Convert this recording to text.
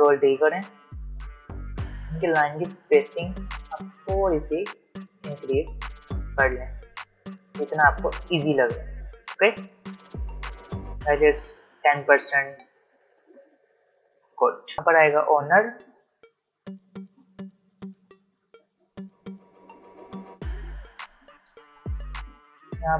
कंट्रोल-T करें, इनकी लाइन की स्पेसिंग आप थोड़ी सी इंक्रीज कर लें जितना आपको इजी लगे। Okay, like it's 10%। गुड। यहाँ पर आएगा ओनर, यहाँ